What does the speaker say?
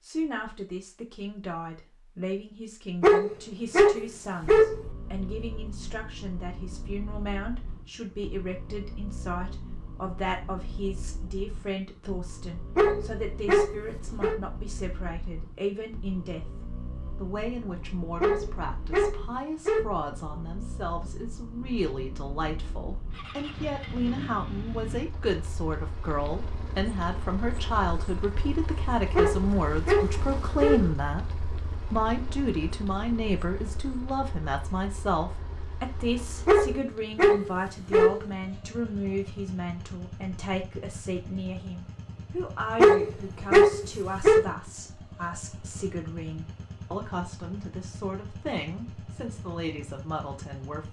Soon after this the king died, leaving his kingdom to his 2 sons, and giving instruction that his funeral mound should be erected in sight of that of his dear friend Thorsten, so that their spirits might not be separated, even in death. The way in which mortals practice pious frauds on themselves is really delightful. And yet Lena Houghton was a good sort of girl, and had from her childhood repeated the catechism words which proclaim that my duty to my neighbor is to love him as myself. At this, Sigurd Ring invited the old man to remove his mantle and take a seat near him. "Who are you who comes to us thus?" asked Sigurd Ring. Well accustomed to this sort of thing, since the ladies of Muddleton were